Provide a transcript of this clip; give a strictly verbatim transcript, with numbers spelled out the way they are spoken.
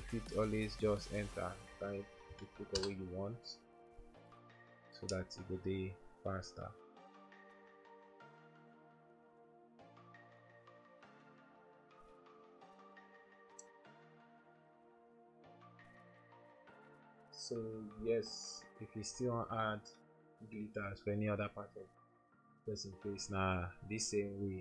you always just enter type the protocol you want so that it will be faster. So yes, if you still want to add glitters for any other part of person face, now this same way